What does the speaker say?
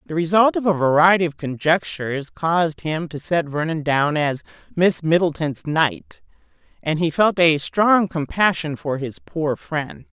The result of a variety of conjectures caused him to set Vernon down as Miss Middleton's knight, and he felt a strong compassion for his poor friend.